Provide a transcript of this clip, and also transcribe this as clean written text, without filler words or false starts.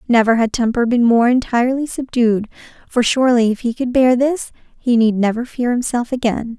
Never had temper been more entirely subdued, for surely if he could bear this, he need never fear himself again.